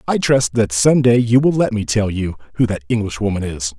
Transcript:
I trust that someday you will let me tell you who that Englishwoman is.